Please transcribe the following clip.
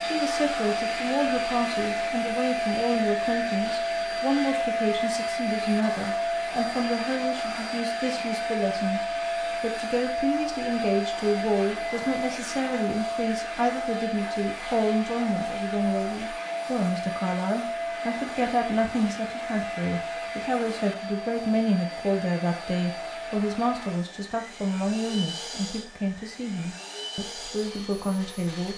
He was separated from all your party and away from all your acquaintance. One mortification succeeded another, and from the whole she produced this useful lesson, that to go previously engaged to a ball does not necessarily increase either the dignity or enjoyment of a young lady. Well, Mr. Carlyle, I could get at nothing satisfactory. The fellow said that a great many had called there that day, for his master was just up from long illness, and people came to see him. Threw the book on the table,